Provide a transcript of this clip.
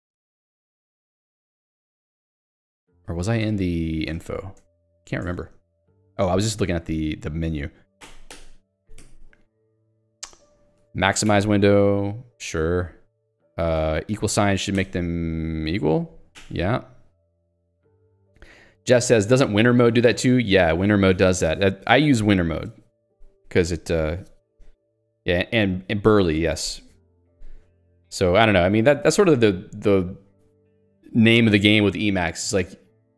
Or was I in the info? Can't remember. Oh, I was just looking at the menu. Maximize window, sure. Equal signs should make them equal. Yeah. Jeff says, doesn't winter mode do that too? Yeah, winter mode does that. I use winter mode because it, yeah, and Burley, yes. So I don't know. I mean, that's sort of the name of the game with Emacs. It's like